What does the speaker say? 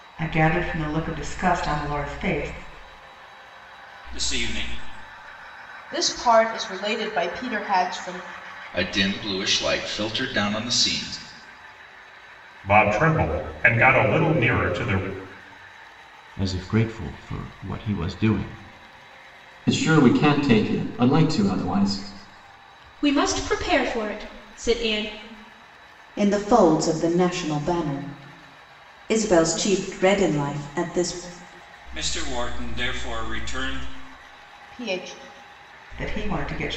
I gathered from the look of disgust on Laura's face. This evening. This part is related by Peter Hagstrom. A dim bluish light filtered down on the scenes. Bob trembled and got a little nearer to the... as if grateful for what he was doing. It's sure we can't take it. I'd like to, otherwise. We must prepare for it, said Anne. In the folds of the national banner. Isabel's chief dread in life at this... Mr. Wharton therefore returned... Ph. that he wanted to get